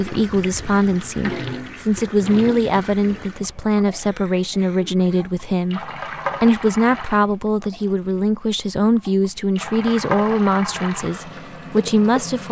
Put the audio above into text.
with equal despondency, since it was nearly evident that this plan of separation originated with him, and it was not probable that he would relinquish his own views to entreaties or remonstrances, which he must have